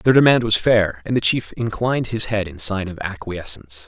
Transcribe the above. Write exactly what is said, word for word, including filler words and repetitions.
Their demand was fair, and the chief inclined his head in sign of acquiescence.